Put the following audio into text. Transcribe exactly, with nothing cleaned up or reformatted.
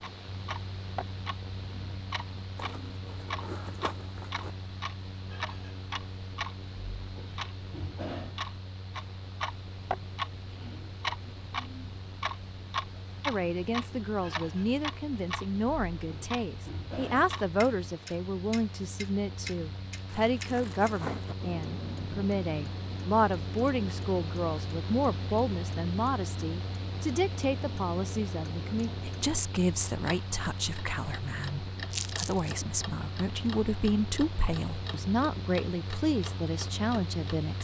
The tirade against the girls was neither convincing nor in good taste. He asked the voters if they were willing to submit to petticoat government and permit a lot of boarding school girls with more boldness than modesty to dictate the policies of the community. It just gives the right touch of colour, man. Otherwise, Miss Margaret, you would have been too pale. He was not greatly pleased that his challenge had been accepted.